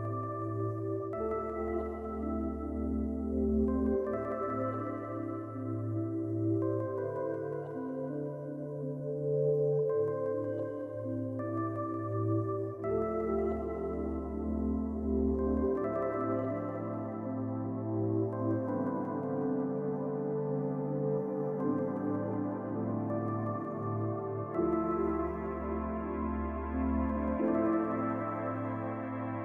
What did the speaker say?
(no speech)